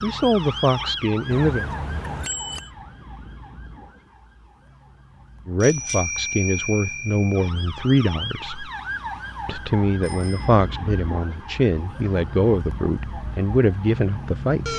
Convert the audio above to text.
We sold the fox skin in the village. Red fox skin is worth no more than $3. To me that when the fox bit him on the chin, he let go of the brute and would have given up the fight.